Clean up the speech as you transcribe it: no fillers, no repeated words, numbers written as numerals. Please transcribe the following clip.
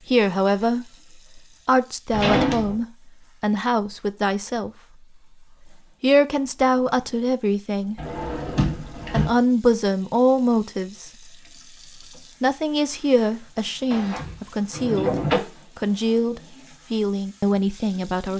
Here, however, art thou at home, and house with thyself. Here canst thou utter everything, and unbosom all motives. Nothing is here ashamed of concealed, congealed feeling. Know anything about our